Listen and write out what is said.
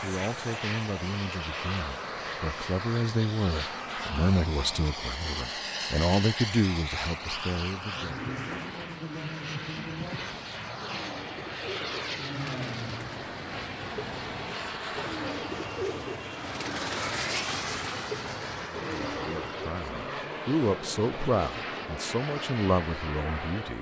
We were all taken in by the image of the king, for clever as they were, the mermaid was still quite little, and all they could do was to help the Fairy of the Dead. Grew up so proud and so much in love with her own beauty